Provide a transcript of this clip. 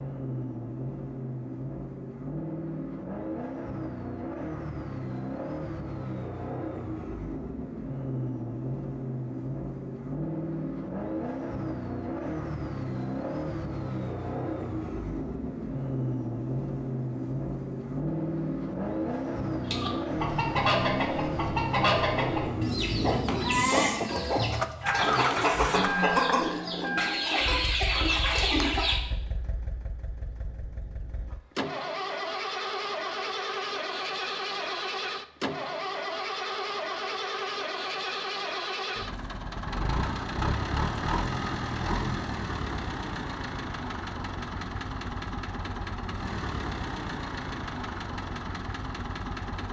(no speech)